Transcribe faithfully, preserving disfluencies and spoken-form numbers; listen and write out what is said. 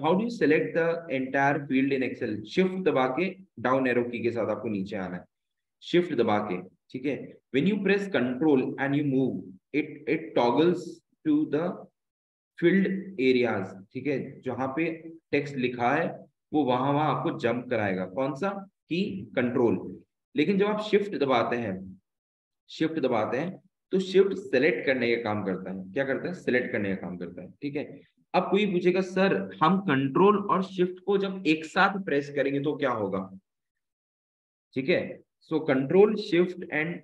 How do you select the entire field in Excel? Shift दबा के down arrow की के साथ आपको नीचे आना है, शिफ्ट दबा के, ठीक है। When you press control and you move it it toggles to the field areas, ठीक है। जहां पे टेक्स्ट लिखा है वो वहां वहां आपको जंप कराएगा। कौन सा की? कंट्रोल। लेकिन जब आप शिफ्ट दबाते हैं शिफ्ट दबाते हैं तो शिफ्ट सेलेक्ट करने का काम करता है। क्या करता है? सेलेक्ट करने का काम करता है, ठीक है। अब कोई पूछेगा सर हम कंट्रोल और शिफ्ट को जब एक साथ प्रेस करेंगे तो क्या होगा? ठीक है, सो कंट्रोल शिफ्ट एंड